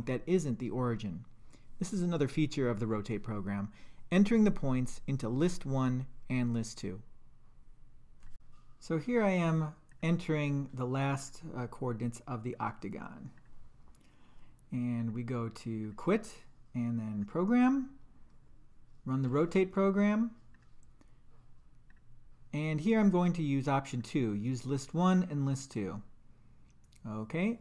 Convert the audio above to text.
that isn't the origin. This is another feature of the rotate program, entering the points into list 1 and list 2. So here I am entering the last coordinates of the octagon. And we go to Quit, and then Program, run the rotate program. And here I'm going to use option 2, use list 1 and list 2. Okay,